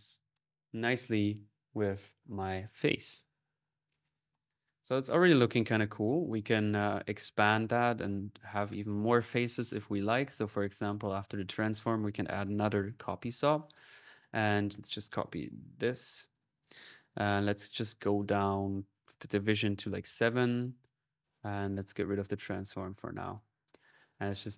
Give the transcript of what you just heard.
nicely with my face. So it's already looking kind of cool. We can expand that and have even more faces if we like. So for example, after the transform, we can add another copy saw. And let's just copy this. Let's just go down the division to like 7. And let's get rid of the transform for now. And let's just